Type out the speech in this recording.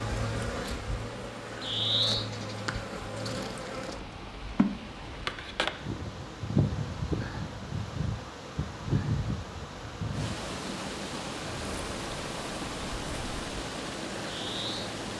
(no speech)